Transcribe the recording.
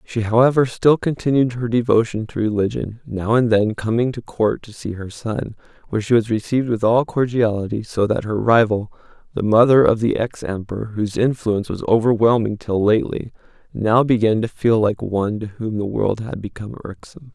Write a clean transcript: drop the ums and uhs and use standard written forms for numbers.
She, however, still continued her devotion to religion, now and then coming to court to see her son, where she was received with all cordiality, so that her rival, the mother of the ex-emperor, whose influence was overwhelming till lately, now began to feel like one to whom the world had become irksome.